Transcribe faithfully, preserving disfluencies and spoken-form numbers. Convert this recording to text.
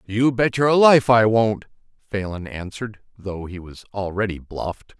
"You bet your life I won't," Phelan answered, though he was already bluffed.